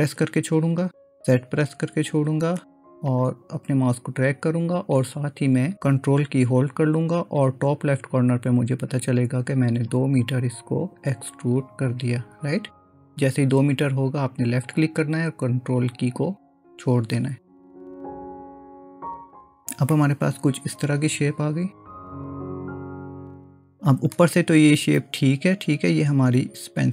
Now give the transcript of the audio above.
Press करके छोड़ूंगा, Z press करके छोड़ूंगा और अपने माउस को ड्रैग करूंगा और साथ ही मैं कंट्रोल की होल्ड कर लूंगा और टॉप लेफ्ट कॉर्नर पे मुझे पता चलेगा कि मैंने 2 मीटर इसको एक्सट्रूड कर दिया, राइट। जैसे ही 2 मीटर होगा आपने लेफ्ट क्लिक करना है और कंट्रोल की को छोड़ देना है। अब हमारे पास कुछ इस तरह की शेप आ गई। अब ऊपर से तो ये शेप ठीक है, ये हमारी